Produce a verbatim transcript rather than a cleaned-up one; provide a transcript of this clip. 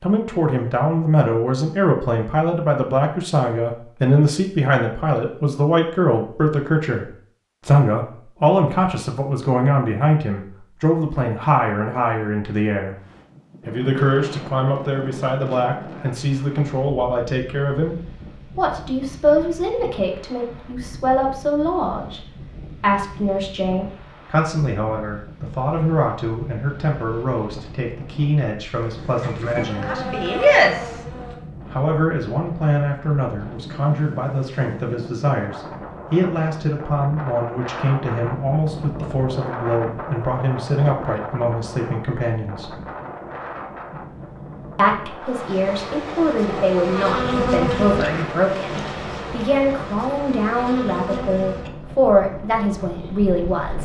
Coming toward him down the meadow was an aeroplane piloted by the black Usanga, and in the seat behind the pilot was the white girl, Bertha Kircher. Usanga, all unconscious of what was going on behind him, drove the plane higher and higher into the air. "Have you the courage to climb up there beside the black and seize the control while I take care of him?" "What do you suppose was in the cake to make you swell up so large?" asked Nurse Jane. Constantly, however, the thought of Naratu and her temper arose to take the keen edge from his pleasant imaginings. Yes. However, as one plan after another was conjured by the strength of his desires, he at last hit upon one which came to him almost with the force of a blow and brought him sitting upright among his sleeping companions. Back his ears, in order that they would not be bent over and broken, began crawling down the rabbit hole, for that is what it really was.